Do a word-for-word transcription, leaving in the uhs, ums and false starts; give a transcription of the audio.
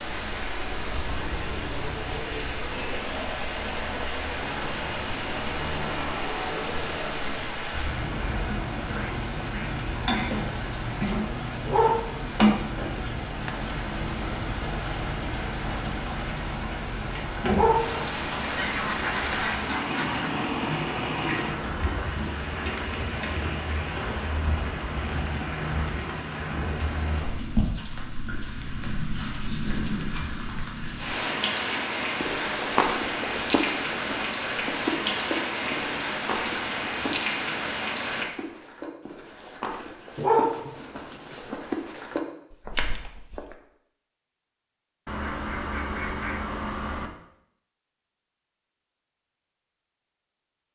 (no speech)